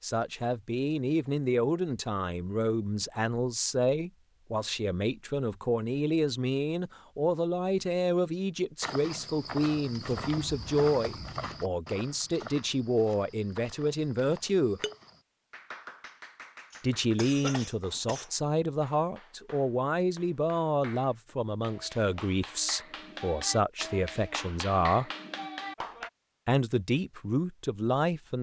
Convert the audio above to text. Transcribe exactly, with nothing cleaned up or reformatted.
Such have been even in the olden time, Rome's annals say, while she a matron of Cornelia's mien, or the light air of Egypt's graceful queen, profuse of joy, or gainst it did she war, inveterate in virtue. Did she lean to the soft side of the heart, or wisely bar love from amongst her griefs, for such the affections are, and the deep root of life and